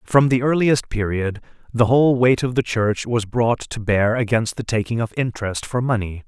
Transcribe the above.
From the earliest period, the whole weight of the Church was brought to bear against the taking of interest for money.